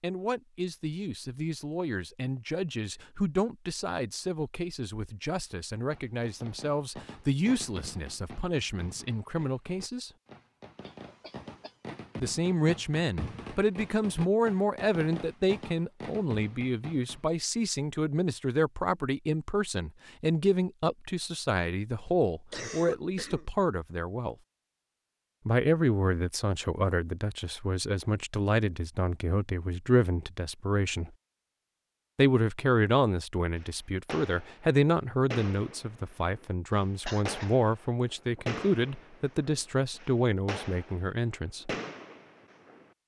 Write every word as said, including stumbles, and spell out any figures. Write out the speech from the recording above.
And what is the use of these lawyers and judges who don't decide civil cases with justice and recognize themselves the uselessness of punishments in criminal cases? The same rich men, but it becomes more and more evident that they can only be of use by ceasing to administer their property in person and giving up to society the whole, or at least a part of their wealth. By every word that Sancho uttered, the Duchess was as much delighted as Don Quixote was driven to desperation. They would have carried on this duenna dispute further, had they not heard the notes of the fife and drums once more, from which they concluded that the distressed duenna was making her entrance.